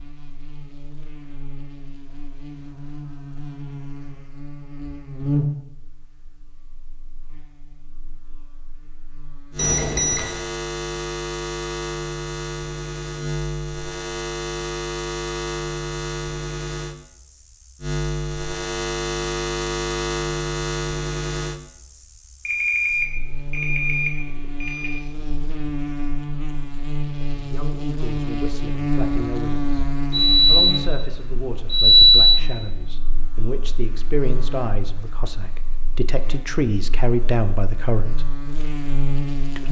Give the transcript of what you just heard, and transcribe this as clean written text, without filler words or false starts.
Young eagles were whistling, flapping their wings. Along the surface of the water floated black shadows, in which the experienced eyes of the Cossack detected trees carried down by the current.